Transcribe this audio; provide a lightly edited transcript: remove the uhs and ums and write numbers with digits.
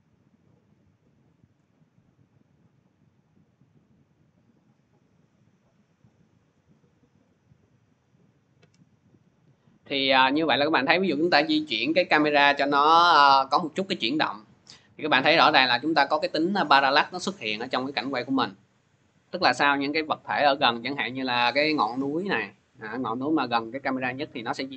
Thì như vậy là các bạn thấy, ví dụ chúng ta di chuyển cái camera cho nó có một chút cái chuyển động, thì các bạn thấy rõ ràng là chúng ta có cái tính parallax nó xuất hiện ở trong cái cảnh quay của mình. Tức là sao, những cái vật thể ở gần, chẳng hạn như là cái ngọn núi này, ngọn núi mà gần cái camera nhất thì nó sẽ